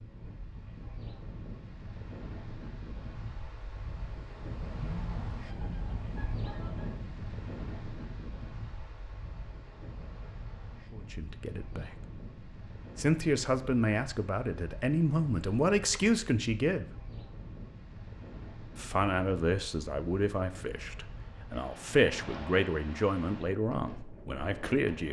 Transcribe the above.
Fortune to get it back. Cynthia's husband may ask about it at any moment, and what excuse can she give? Fun out of this as I would if I fished, and I'll fish with greater enjoyment later on, when I've cleared you.